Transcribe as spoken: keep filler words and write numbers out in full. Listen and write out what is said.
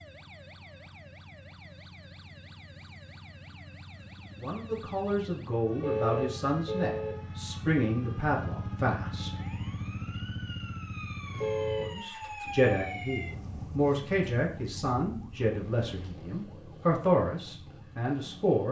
One of the collars of gold about his son's neck, springing the padlock fast. Jeddak he, Mors Kajak his son, Jed of Lesser Helium, Carthoris, and a score